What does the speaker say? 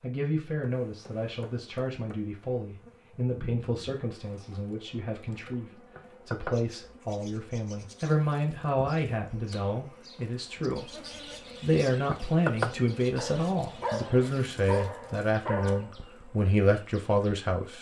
I give you fair notice that I shall discharge my duty fully, in the painful circumstances in which you have contrived to place all your family. Never mind how I happen to know. It is true. They are not planning to invade us at all. The prisoners say that afternoon, when he left your father's house,